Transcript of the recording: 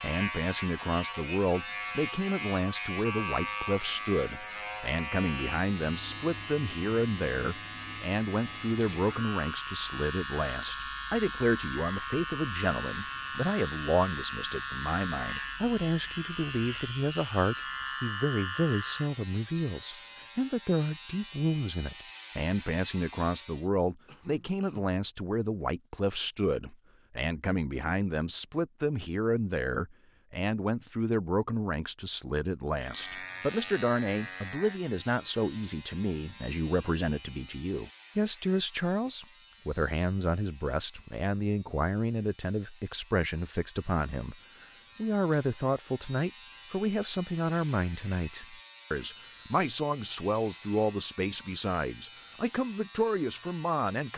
and passing across the world, they came at last to where the White Cliffs stood, and coming behind them split them here and there, and went through their broken ranks to Slid at last. I declare to you on the faith of a gentleman that I have long dismissed it from my mind. I would ask you to believe that he has a heart he very, very seldom reveals, and that there are deep wounds in it. And passing across the world, they came at last to where the White Cliffs stood, and coming behind them split them here and there, and went through their broken ranks to Slid at last. But Mr. Darnay, oblivion is not so easy to me as you represent it to be to you. Yes, dearest Charles? With her hands on his breast, and the inquiring and attentive expression fixed upon him. We are rather thoughtful tonight, for we have something on our mind tonight. My song swells through all the space besides. I come victorious from Mon and